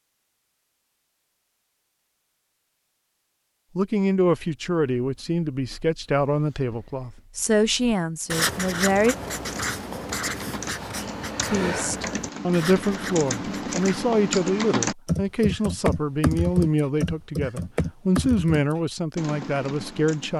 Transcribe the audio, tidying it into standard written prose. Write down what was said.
looking into a futurity which seemed to be sketched out on the tablecloth. So she answered in a very feast on a different floor, and they saw each other little, an occasional supper being the only meal they took together, when Sue's manner was something like that of a scared child.